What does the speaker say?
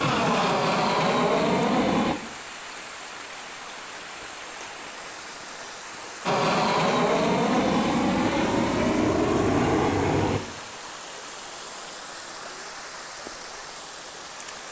(no speech)